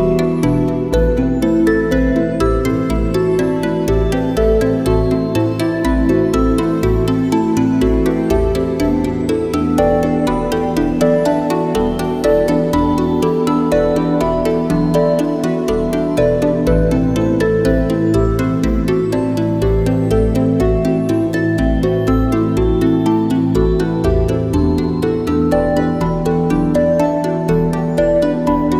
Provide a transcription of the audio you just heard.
(no speech)